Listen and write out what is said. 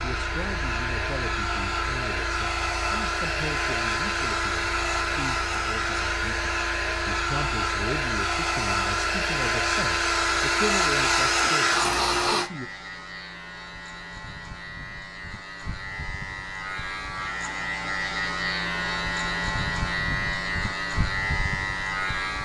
described these inequalities in areas as compared to inequalities in forces of people. These counters were originally assisting them by speaking of the sun, the criminal in the first stage.